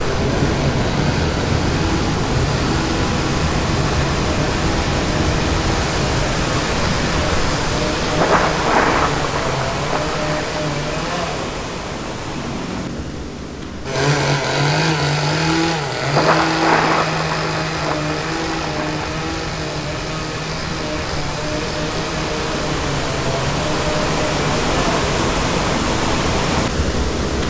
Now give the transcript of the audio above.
(no speech)